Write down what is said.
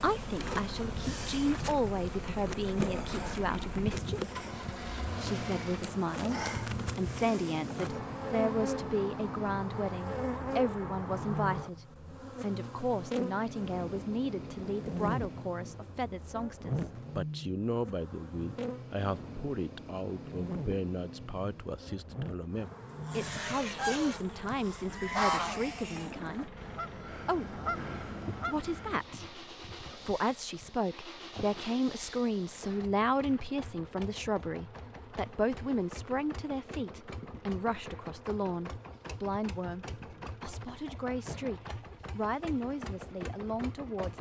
I think I shall keep Jean always if her being here keeps you out of mischief," she said with a smile. And Sandy answered, there was to be a grand wedding. Everyone was invited. And of course the nightingale was needed to lead the bridal chorus of feathered songsters. But you know, by the way, I have put it out of Bernard's power to assist Talomem. It has been some time since we heard a shriek of any kind. Oh, what is that? For as she spoke, there came a scream so loud and piercing from the shrubbery that both women sprang to their feet and rushed across the lawn. Blindworm, a spotted grey streak, writhing noiselessly along towards